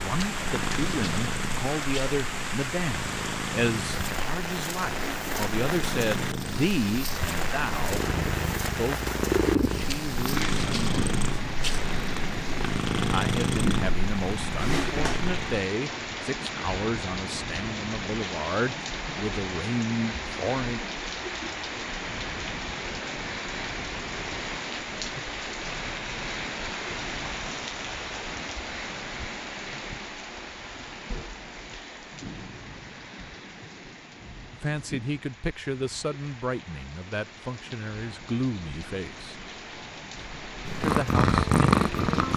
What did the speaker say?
One the two women called the other Madame, as hard as life, while the other said, thee and thou, both I have been having a most unfortunate day, 6 hours on a stand on the boulevard, with the rain pouring. Fancied he could picture the sudden brightening of that functionary's gloomy face. To the house